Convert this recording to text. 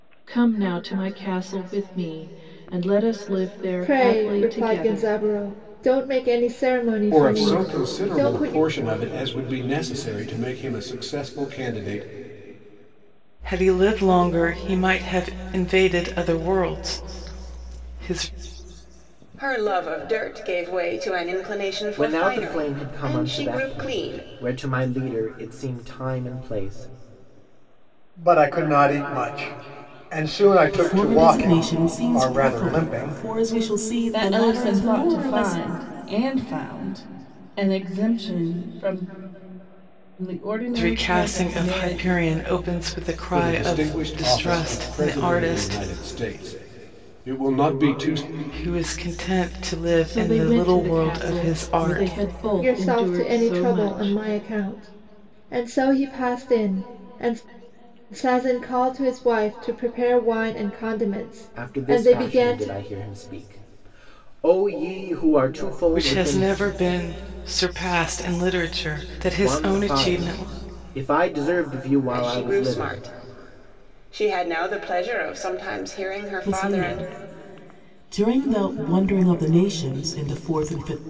Come now to my castle with me, and let us live there happily together." Pray, replied Genzaburô, "don't make any ceremony for me. Or of so considerable a portion of it as would be necessary to make him a successful candidate. Had he lived longer he might have invaded other worlds. Her love of dirt gave way to an inclination for finery, when out the flame had come unto that point, clean, where to my leader it seemed time and place. But I could not eat much, and soon I took to walking, or rather limping. For as we shall see, that Ellison thought to find, and found, an exemption from the ordinary recasting of Hyperion opens with a cry of distrust in the artist, it will not be too who is content to live in the little world of his art. Yourself to any trouble on my account. And so he passed in, and Sazen called to his wife to prepare wine and condiments. After this fashion did I hear him speak. O ye who are twofold, which has never been surpassed in literature, that his own achievement. If I deserved of you while I was living. Smart. She had now the pleasure of sometimes hearing her father and... During the wandering of the nations in the 4th and 5th